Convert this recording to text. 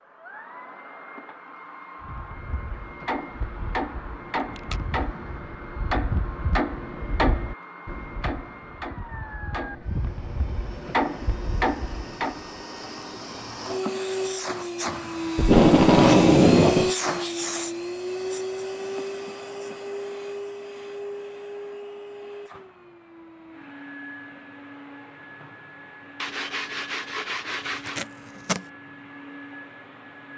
(no speech)